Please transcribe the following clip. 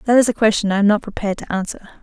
That is a question I am not prepared to answer.